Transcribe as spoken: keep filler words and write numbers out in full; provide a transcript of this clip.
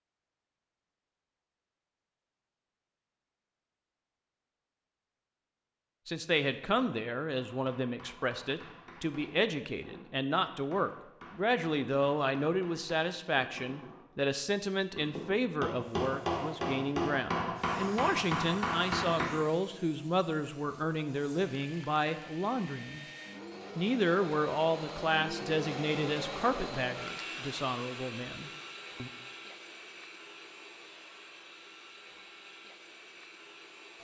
since they had come there, as one of them expressed it, to be educated and not to work. Gradually, though, I noted with satisfaction that a sentiment in favor of work was gaining ground. In Washington, I saw girls whose mothers were earning their living by laundering. Neither were all the class designated as carpetbaggers dishonorable men.